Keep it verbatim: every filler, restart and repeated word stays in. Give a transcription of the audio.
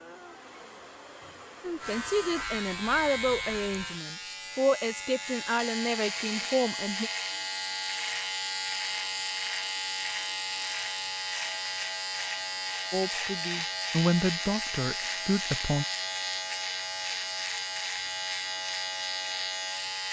considered an admirable arrangement, for as Captain Allen never came home and hoped to be. When the doctor stood upon